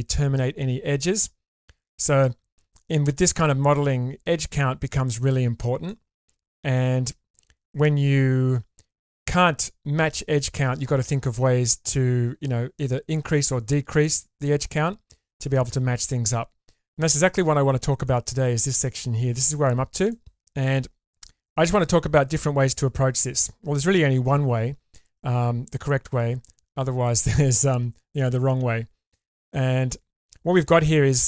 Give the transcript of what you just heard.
terminate any edges. So with this kind of modeling, edge count becomes really important. And when you can't match edge count, you've got to think of ways to, either increase or decrease the edge count to be able to match things up. And that's exactly what I want to talk about today, is this section here. This is where I'm up to. And I just want to talk about different ways to approach this. Well, there's really only one way, the correct way. Otherwise, there's the wrong way. And what we've got here is